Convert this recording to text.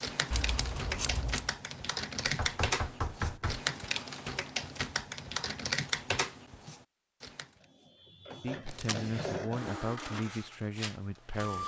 the 10 minutes warn about to leave his treasure amid perils.